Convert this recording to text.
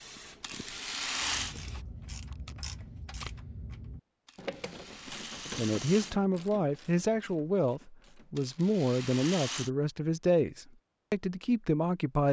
And at his time of life, his actual wealth was more than enough for the rest of his days. He expected to keep them occupied